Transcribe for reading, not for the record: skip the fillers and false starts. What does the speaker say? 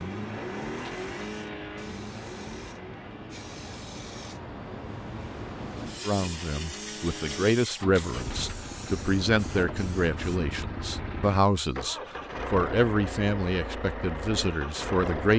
Around them, with the greatest reverence, to present their congratulations. The houses, for every family expected visitors for the great